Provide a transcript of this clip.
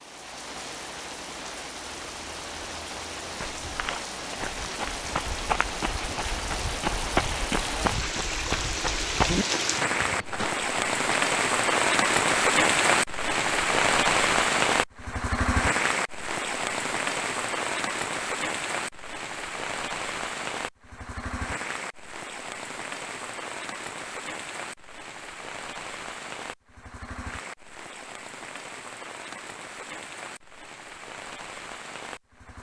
(no speech)